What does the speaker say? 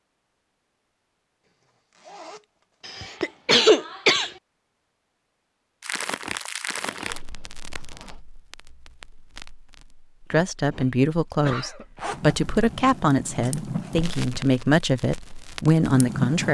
Dressed up in beautiful clothes, but to put a cap on its head, thinking to make much of it, when, on the contrary,